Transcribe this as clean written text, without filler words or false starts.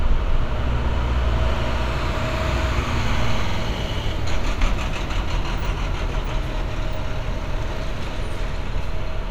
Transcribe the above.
(no speech)